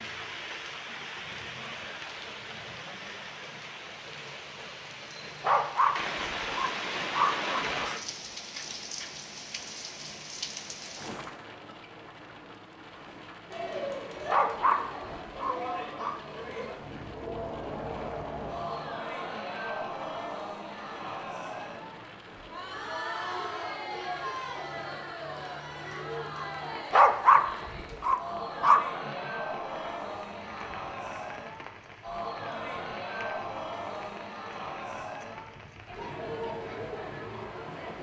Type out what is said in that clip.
(no speech)